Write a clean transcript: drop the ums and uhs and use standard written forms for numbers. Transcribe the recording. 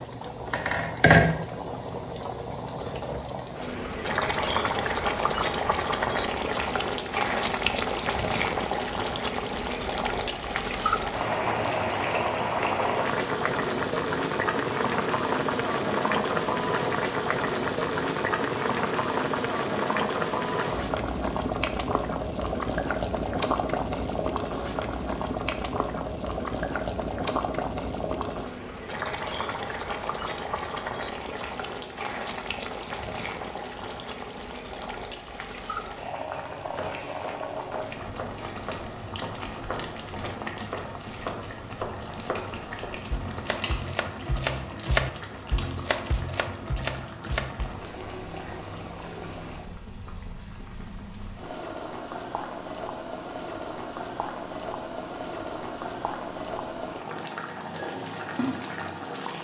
(no speech)